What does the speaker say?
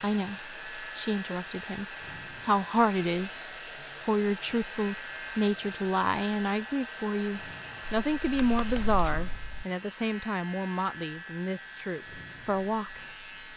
"I know," she interrupted him, "how hard it is for your truthful nature to lie, and I grieve for you." Nothing could be more bizarre and at the same time more motley than this troop. "For a walk?"